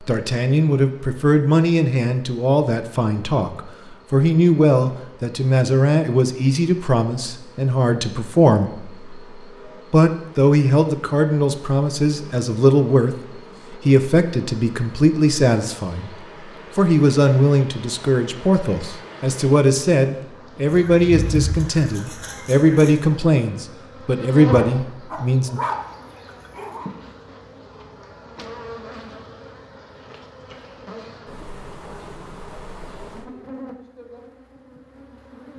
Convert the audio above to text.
D'Artagnan would have preferred money in hand to all that fine talk, for he knew well that to Mazarin it was easy to promise and hard to perform. But though he held the cardinal's promises as of little worth, he affected to be completely satisfied, for he was unwilling to discourage Porthos. As to what is said, everybody is discontented, everybody complains, but everybody means